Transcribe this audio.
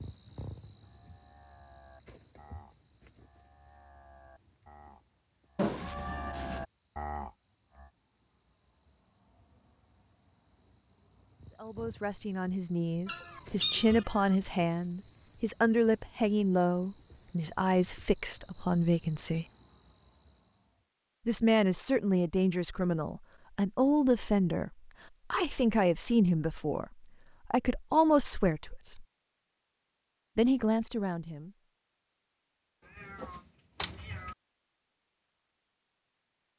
Elbows resting on his knees, his chin upon his hand, his underlip hanging low, and his eyes fixed upon vacancy. This man is certainly a dangerous criminal, an old offender. I think I have seen him before. I could almost swear to it. Then he glanced around him.